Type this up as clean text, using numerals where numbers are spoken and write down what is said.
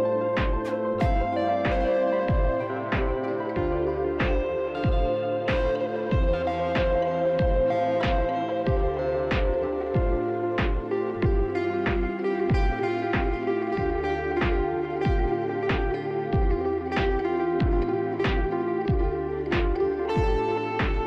(no speech)